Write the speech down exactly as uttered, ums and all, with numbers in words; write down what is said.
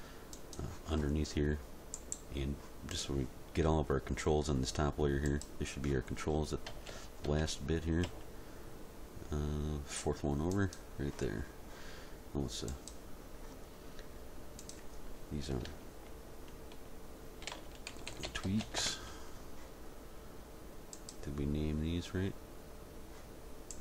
uh, underneath here, and just so we get all of our controls on this top layer here. This should be our controls at the last bit here. Uh, fourth one over, right there. Well, let's, uh, these are tweaks. Did we name these right?